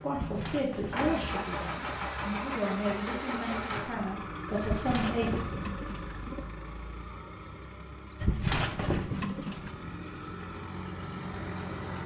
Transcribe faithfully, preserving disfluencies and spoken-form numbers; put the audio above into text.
Quite a fear situation. But her son's able.